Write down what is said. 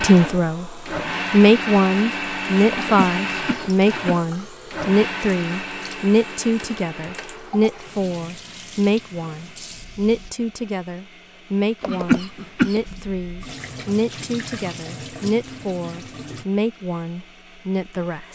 18th row. Make 1, knit 5, make 1, knit 3, knit 2 together, knit 4, make 1, knit 2 together, make 1, knit 3, knit 2 together, knit 4, make 1, knit the rest.